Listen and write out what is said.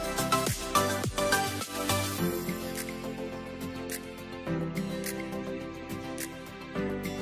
(no speech)